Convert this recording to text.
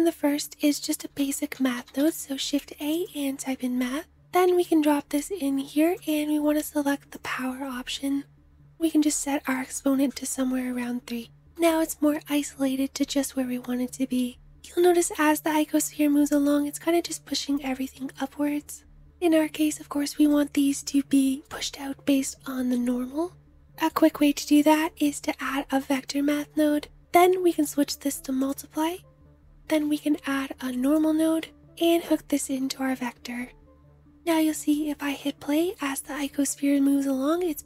The first is just a basic math node, so Shift A and type in math. Then we can drop this in here and we want to select the power option. We can just set our exponent to somewhere around 3. Now it's more isolated to just where we want it to be. You'll notice as the icosphere moves along, it's kind of just pushing everything upwards. In our case, of course, we want these to be pushed out based on the normal. A quick way to do that is to add a vector math node. Then we can switch this to multiply. Then we can add a normal node and hook this into our vector. Now you'll see if I hit play, as the icosphere moves along, it's